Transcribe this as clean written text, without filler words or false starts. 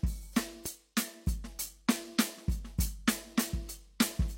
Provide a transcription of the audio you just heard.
(no speech)